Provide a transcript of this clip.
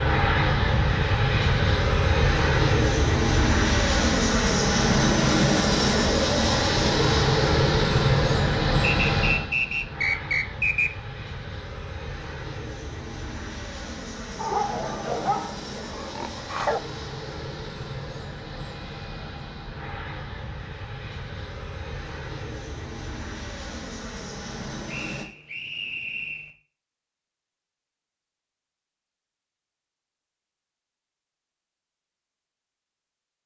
(no speech)